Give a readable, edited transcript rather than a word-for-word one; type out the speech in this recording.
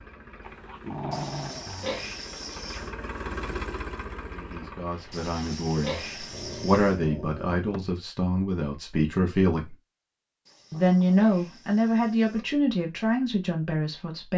These gods that I'm adoring, what are they but idols of stone without speech or feeling? Then you know, I never had the opportunity of trying Sir John Beresford's